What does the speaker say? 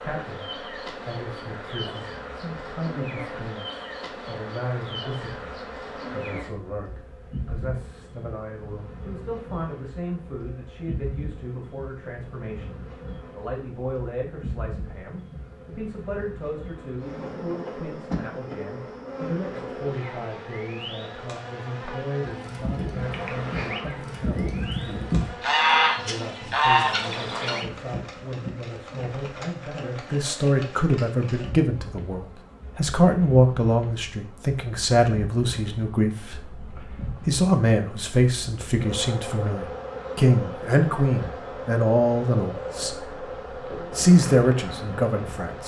Captain, hundreds of students that are values of discipline that they should learn, possess the maniacal will. He was still fond of the same food that she had been used to before her transformation. A lightly boiled egg or slice of ham, a piece of buttered toast or two, a little mince and apple jam. For the next 45 days, Tom was employed as this story could have ever been given to the world. As Carton walked along the street, thinking sadly of Lucy's new grief, he saw a man whose face and figure seemed familiar. King and queen and all the nobles seized their riches and governed France.